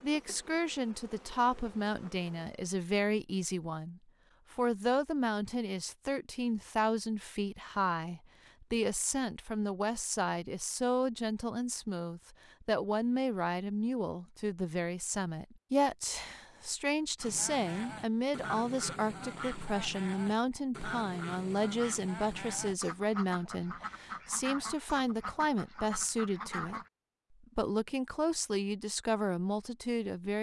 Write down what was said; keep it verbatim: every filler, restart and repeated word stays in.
The excursion to the top of Mount Dana is a very easy one, for though the mountain is thirteen thousand feet high, the ascent from the west side is so gentle and smooth that one may ride a mule to the very summit. Yet, strange to say, amid all this Arctic repression, the mountain pine on ledges and buttresses of Red Mountain seems to find the climate best suited to it. But looking closely, you discover a multitude of very